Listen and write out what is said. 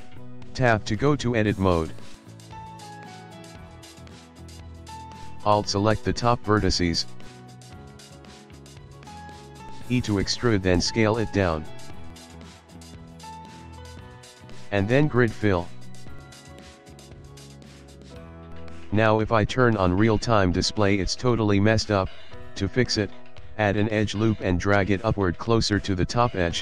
Tap to go to edit mode. Alt select the top vertices. E to extrude, then scale it down. And then grid fill. Now if I turn on real-time display, it's totally messed up. To fix it, add an edge loop and drag it upward closer to the top edge.